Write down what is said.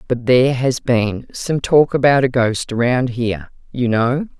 But there has been some talk about a ghost around here, you know?